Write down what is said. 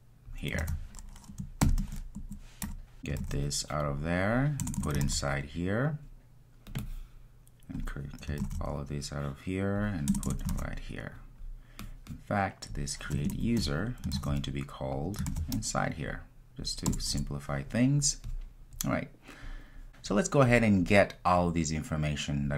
here. Get this out of there, put inside here, and take all of this out of here and put right here. In fact, this create user is going to be called inside here, just to simplify things. All right, so let's go ahead and get all of this information that